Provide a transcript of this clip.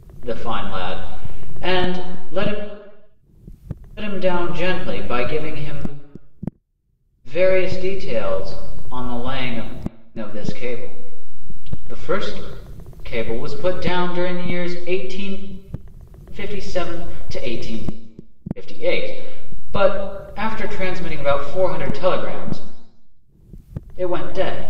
the fine lad, and let him down gently by giving him various details on the laying of this cable. The first cable was put down during the years 1857 to 1858, but after transmitting about 400 telegrams, it went dead.